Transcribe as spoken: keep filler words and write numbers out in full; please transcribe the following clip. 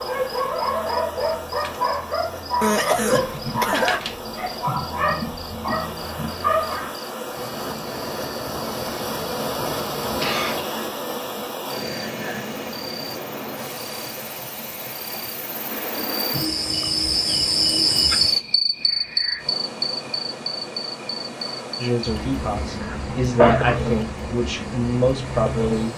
Of V POTs is that I think, which most probably